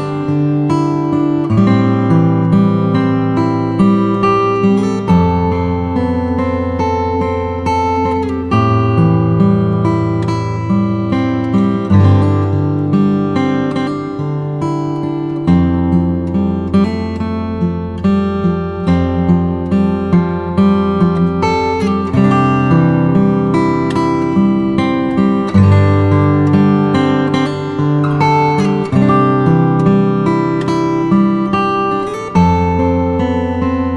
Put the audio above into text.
(no speech)